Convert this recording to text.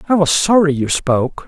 I was sorry you spoke.